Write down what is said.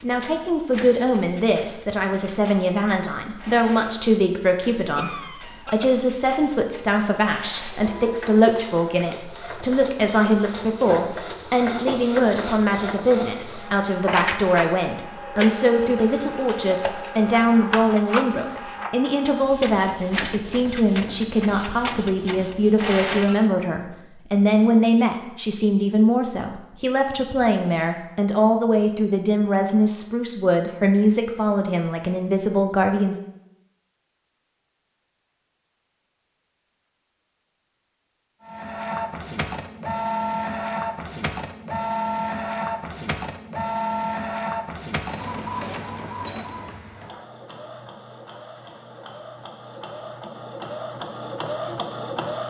Now taking for good omen this, that I was a 7-year Valentine, though much too big for a Cupidon, I chose a 7-foot staff of ash, and fixed a loach fork in it, to look as I had looked before, and leaving word upon matters of business, out of the back door I went, and so through the little orchard, and down the brawling Lyngbrook. In the intervals of absence it seemed to him that she could not possibly be as beautiful as he remembered her, and then when they met she seemed even more so. He left her playing there, and all the way through the dim resinous spruce wood her music followed him like an invisible guardian